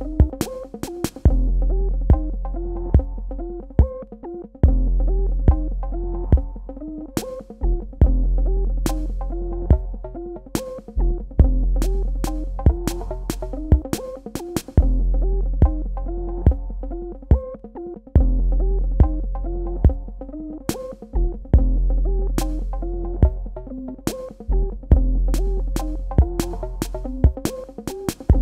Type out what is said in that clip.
(no speech)